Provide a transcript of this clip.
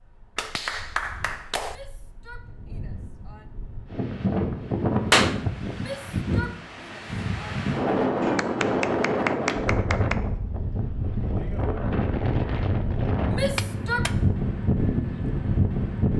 (no speech)